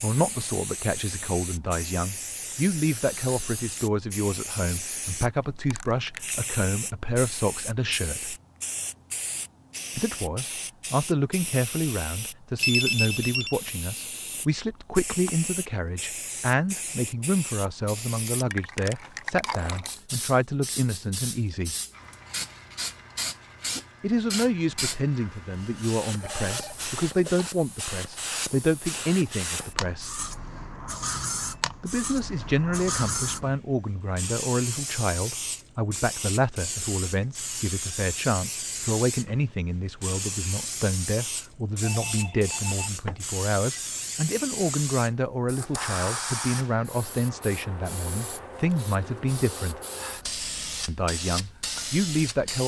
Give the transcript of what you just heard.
Well, not the sort that catches a cold and dies young. You leave that cooperative storage of yours at home and pack up a toothbrush, a comb, a pair of socks and a shirt. As it was, after looking carefully round to see that nobody was watching us, we slipped quickly into the carriage and, making room for ourselves among the luggage there, sat down and tried to look innocent and easy. It is of no use pretending to them that you are on the press, because they don't want the press. They don't think anything of the press. The business is generally accomplished by an organ grinder or a little child. I would back the latter at all events, give it a fair chance, to awaken anything in this world that was not stone deaf, or that had not been dead for more than 24 hours. And if an organ grinder or a little child had been around Ostend Station that morning, things might have been different. And dies young. You leave that